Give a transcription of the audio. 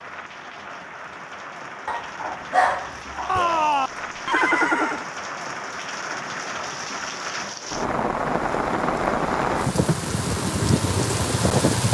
(no speech)